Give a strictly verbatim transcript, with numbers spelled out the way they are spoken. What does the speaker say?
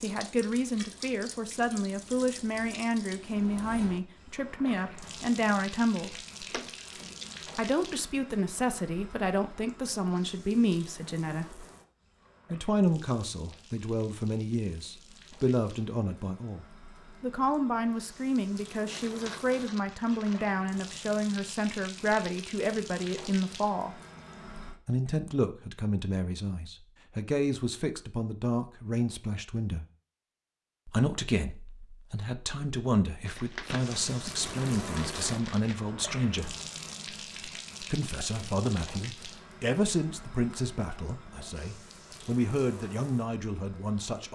He had good reason to fear, for suddenly a foolish Merry Andrew came behind me, tripped me up, and down I tumbled. "I don't dispute the necessity, but I don't think the someone should be me," said Janetta. At Twynham Castle they dwelled for many years, beloved and honoured by all. The Columbine was screaming because she was afraid of my tumbling down and of showing her centre of gravity to everybody in the fall. An intent look had come into Mary's eyes. Her gaze was fixed upon the dark, rain-splashed window. I knocked again, and had time to wonder if we'd find ourselves explaining things to some uninvolved stranger. "Confessor, Father Matthew, ever since the Prince's battle, I say, when we heard that young Nigel had won such